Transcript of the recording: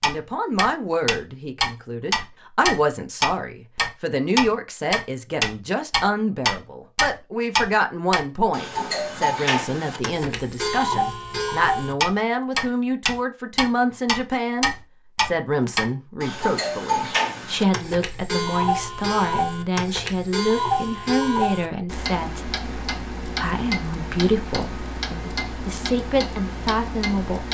And upon my word," he concluded, "I wasn't sorry, for the New York set is getting just unbearable." "But we've forgotten one point," said Remsen at the end of the discussion. "Not know a man with whom you toured for 2 months in Japan?" said Remsen reproachfully. She had looked at the Morning Star, and then she had looked in her mirror and said, "I am more beautiful." The sacred, unfathomable